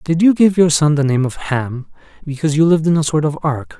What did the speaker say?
Did you give your son the name of Ham because you lived in a sort of ark